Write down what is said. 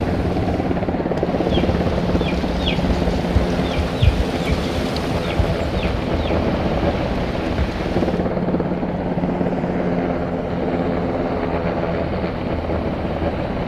(no speech)